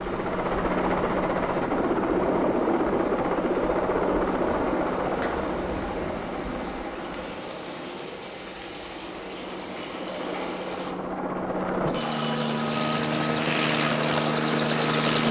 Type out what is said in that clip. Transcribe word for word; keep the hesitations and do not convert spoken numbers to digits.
(no speech)